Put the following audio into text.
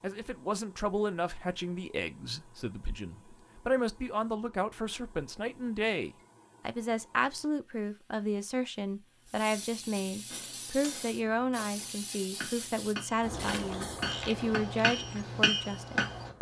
"As if it wasn't trouble enough hatching the eggs," said the pigeon. "But I must be on the lookout for serpents night and day." I possess absolute proof of the assertion that I have just made, proof that your own eyes can see, proof that would satisfy you if you were judge in a court of justice.